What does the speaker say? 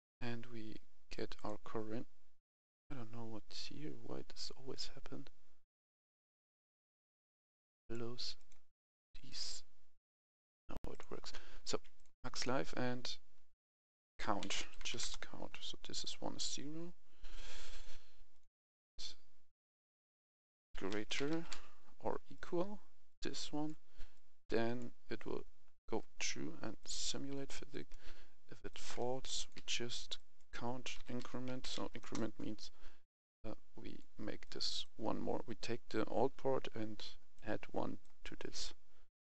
and we get our current. I don't know what's here, why this always happened. Close these. Now it works. So max life and count, just count. So this is 1 is 0. Greater or equal this one, then it will go true and simulate physics. If it false, we just count increment. So increment means we make this one more. We take the old part and add 1 to this.